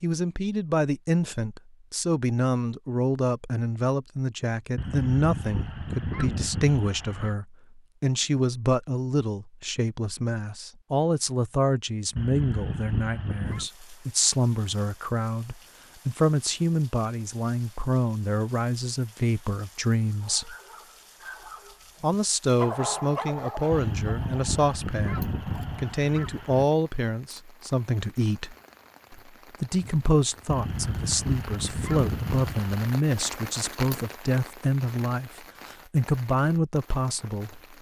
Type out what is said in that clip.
He was impeded by the infant, so benumbed, rolled up, and enveloped in the jacket that nothing could be distinguished of her, and she was but a little shapeless mass. All its lethargies mingle their nightmares, its slumbers are a crowd, and from its human bodies lying prone there arises a vapor of dreams. On the stove were smoking a porringer and a saucepan, containing to all appearance something to eat. The decomposed thoughts of the sleepers float above them in a mist which is both of death and of life, and combine with the possible